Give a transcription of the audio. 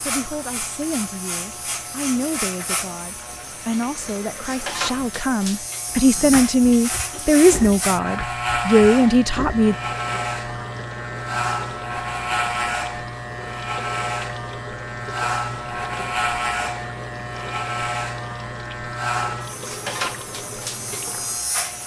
But behold, I say unto you, I know there is a God, and also that Christ shall come. But he said unto me, There is no God. Yea, and he taught me